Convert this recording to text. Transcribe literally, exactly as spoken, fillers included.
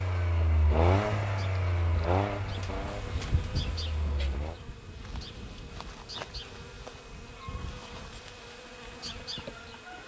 (no speech)